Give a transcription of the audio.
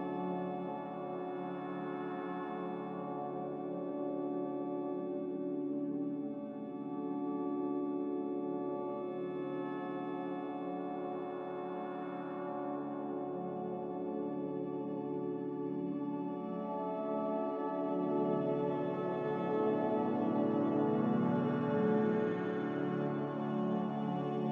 (no speech)